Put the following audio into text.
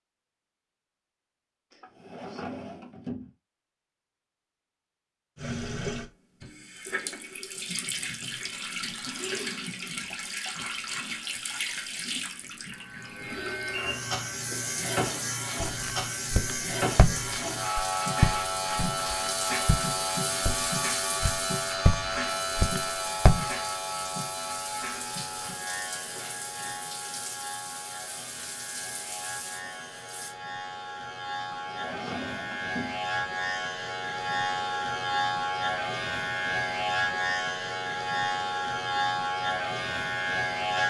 (no speech)